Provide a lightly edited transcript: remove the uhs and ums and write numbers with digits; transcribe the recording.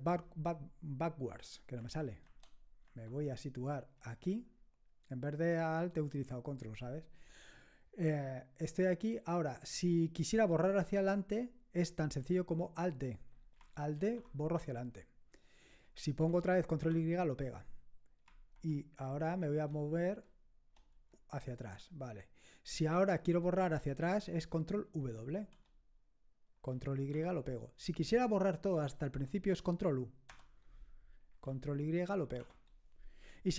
backwards, que no me sale. Me voy a situar aquí. En vez de Alt he utilizado Control, ¿sabes? Estoy aquí. Ahora, si quisiera borrar hacia adelante, es tan sencillo como Alt D. Alt D, borro hacia adelante. Si pongo otra vez Control Y, lo pega. Y ahora me voy a mover hacia atrás. Vale. Si ahora quiero borrar hacia atrás, es Control W. Control Y, lo pego. Si quisiera borrar todo hasta el principio, es Control U. Control Y, lo pego.